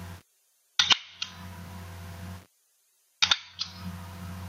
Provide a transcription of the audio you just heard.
(no speech)